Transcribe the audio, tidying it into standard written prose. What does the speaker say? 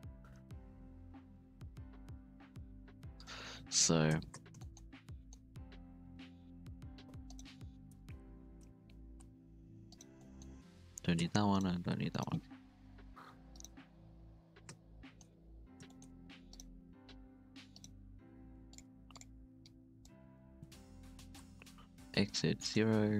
So don't need that one and don't need that one. Exit 0.